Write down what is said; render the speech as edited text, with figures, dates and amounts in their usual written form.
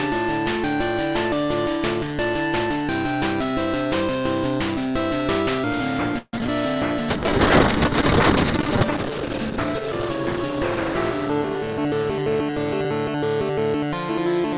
(no speech)